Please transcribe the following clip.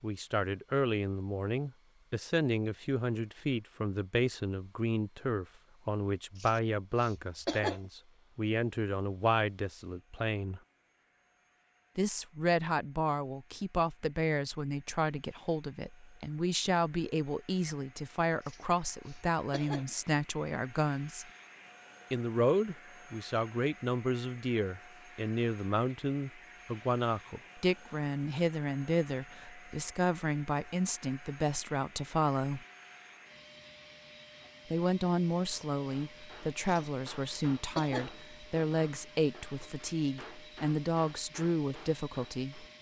We started early in the morning, ascending a few hundred feet from the basin of green turf on which Bahia Blanca stands. We entered on a wide, desolate plain. This red-hot bar will keep off the bears when they try to get hold of it, and we shall be able easily to fire across it without letting them snatch away our guns. In the road, we saw great numbers of deer, and near the mountain, a guanaco. Dick ran hither and thither, discovering by instinct the best route to follow. They went on more slowly. The travelers were soon tired. Their legs ached with fatigue, and the dogs drew with difficulty.